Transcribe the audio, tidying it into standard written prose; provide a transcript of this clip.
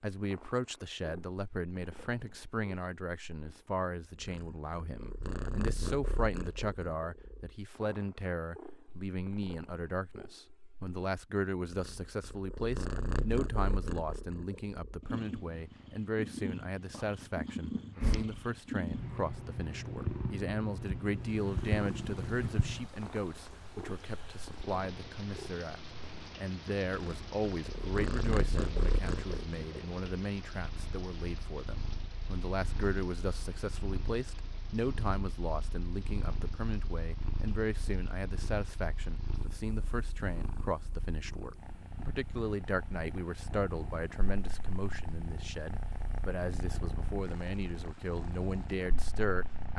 As we approached the shed, the leopard made a frantic spring in our direction as far as the chain would allow him, and this so frightened the Chukadar that he fled in terror, leaving me in utter darkness. When the last girder was thus successfully placed, no time was lost in linking up the permanent way, and very soon I had the satisfaction of seeing the first train cross the finished work. These animals did a great deal of damage to the herds of sheep and goats, which were kept to supply the commissariat, and there was always great rejoicing when a capture was made in one of the many traps that were laid for them. When the last girder was thus successfully placed, no time was lost in linking up the permanent way, and very soon I had the satisfaction of seeing the first train cross the finished work. A particularly dark night, we were startled by a tremendous commotion in this shed, but as this was before the man-eaters were killed, no one dared stir